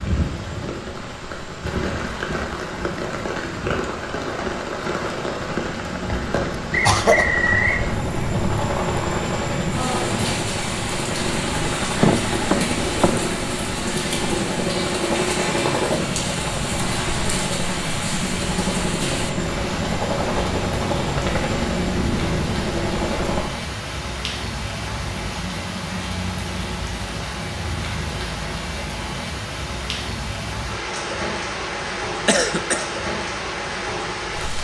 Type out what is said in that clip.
(no speech)